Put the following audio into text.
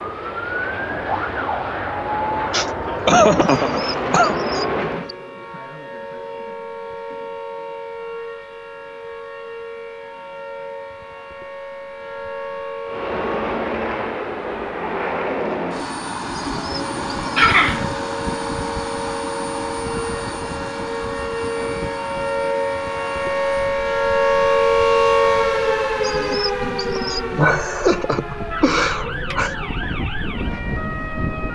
(no speech)